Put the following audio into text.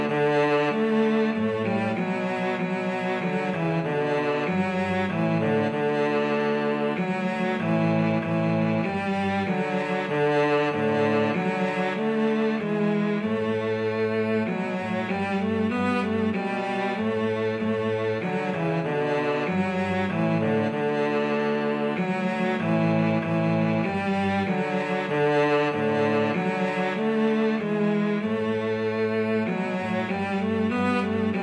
(no speech)